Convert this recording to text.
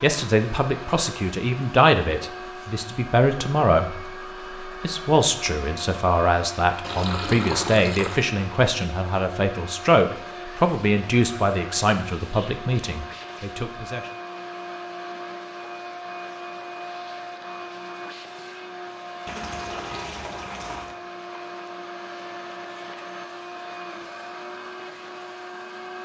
Yesterday the public prosecutor even died of it. It is to be buried tomorrow." This was true insofar as that on the previous day the official in question had had a fatal stroke, probably induced by the excitement of the public meeting. They took possession.